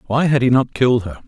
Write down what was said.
Why had he not killed her?